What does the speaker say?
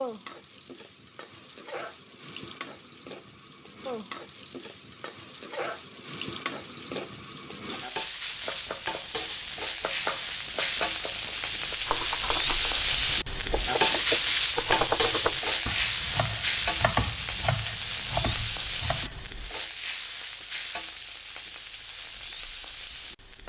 Oh. Oh.